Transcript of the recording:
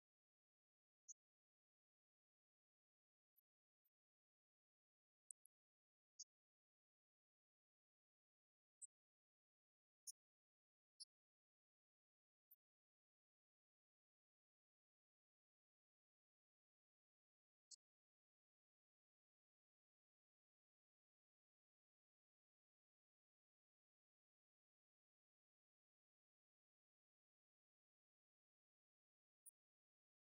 (no speech)